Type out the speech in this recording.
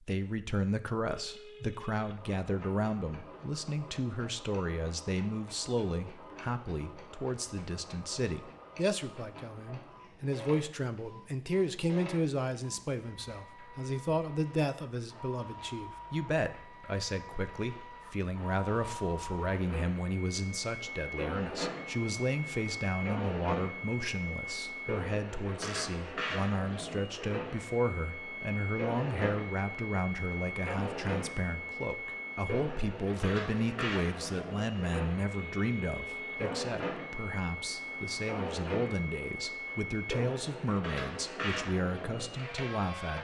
They returned the caress. The crowd gathered around them, listening to her story as they moved slowly, happily, towards the distant city. "Yes," replied Calhoun, and his voice trembled, and tears came into his eyes in spite of himself, as he thought of the death of his beloved chief. "You bet," I said quickly, feeling rather a fool for ragging him when he was in such deadly earnest. She was laying face down in the water, motionless, her head towards the sea, one arm stretched out before her, and her long hair wrapped around her like a half-transparent cloak. A whole people there beneath the waves that landman never dreamed of, except, perhaps, the sailors of olden days, with their tales of mermaids, which we are accustomed to laugh at